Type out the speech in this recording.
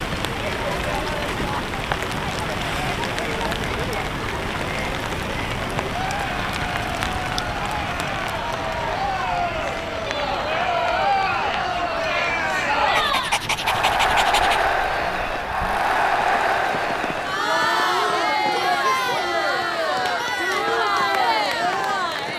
(no speech)